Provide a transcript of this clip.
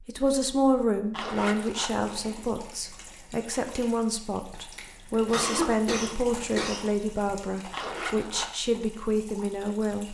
It was a small room lined with shelves of books, except in one spot, where was suspended a portrait of Lady Barbara, which she had bequeathed him in her will.